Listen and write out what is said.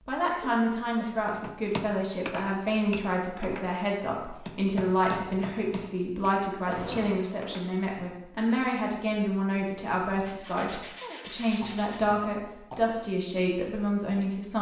By that time the tiny sprouts of good fellowship that had vainly tried to poke their heads up into the light had been hopelessly blighted by the chilling reception they met with, and Mary had again been won over to Alberta's side, changed to that darker, dustier shade that belongs only to some.